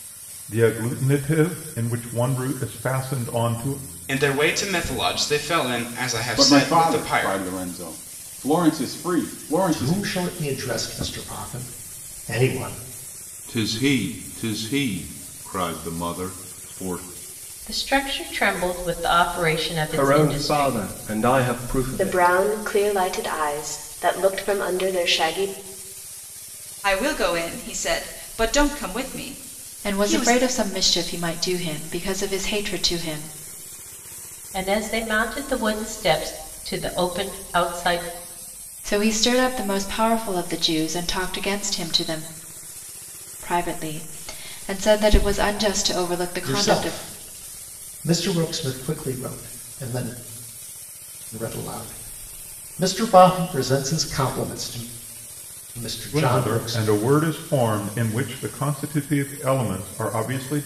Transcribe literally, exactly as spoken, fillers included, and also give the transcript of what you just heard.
The agglutinative, in which one root is fastened onto it. In their way to mythology, they fell in, as I have but said, my father, with the pirate. Cried Lorenzo. Florence is free. Florence to is... whom shall it be addressed, Mister Popham? Anyone. Tis he, tis he, cried the mother, for... The structure trembled with the operation of its Her own industry. Father, and I have proof of the it. The brown, clear-lighted eyes that looked from under their shaggy... I will go in, he said, but don't come with me. And was he afraid was... of some mischief he might do him, because of his hatred to him. And as they mounted the wooden steps to the open outside... So he stirred up the most powerful of the Jews, and talked against him to them privately, and said that it was unjust to overlook the conduct of... Mister Rokesmith quickly wrote, and then read aloud. Mister Popham presents his compliments to Mister John Rokesmith. And a word is formed in which the constitutive elements are obviously